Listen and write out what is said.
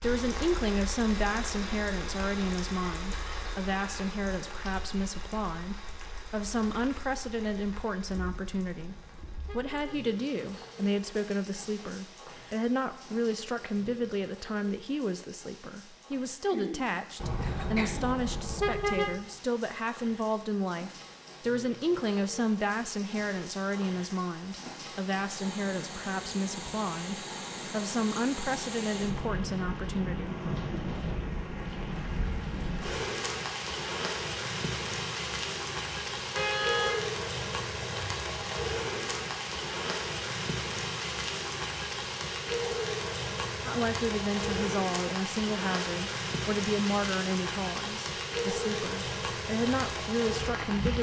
There was an inkling of some vast inheritance already in his mind, a vast inheritance perhaps misapplied, of some unprecedented importance and opportunity. What had he to do? And they had spoken of the sleeper. It had not really struck him vividly at the time that he was the sleeper. He was still detached, an astonished spectator, still but half involved in life. There was an inkling of some vast inheritance already in his mind, a vast inheritance perhaps misapplied, of some unprecedented importance and opportunity. Not likely to venture his all in a single hazard, or to be a martyr in any cause. The sleeper. It had not really struck him vividly